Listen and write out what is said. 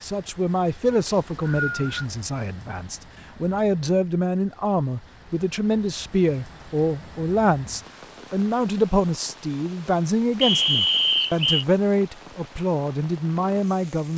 Such were my philosophical meditations as I advanced, when I observed a man in armour, with a tremendous spear, or lance, and mounted upon a steed, advancing against me, and to venerate, applaud, and admire my government